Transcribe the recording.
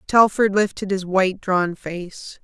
Telford lifted his white, drawn face.